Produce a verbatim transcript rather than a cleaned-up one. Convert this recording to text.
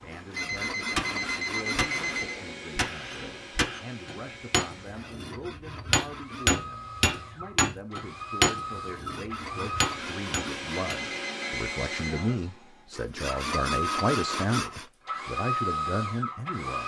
and in the dark the world and rushed upon them and drove them far before him, smiting them with his sword till their great cloaks streamed with blood. A reflection to me, said Charles Darnay, quite astounded, that I should have done him any wrong.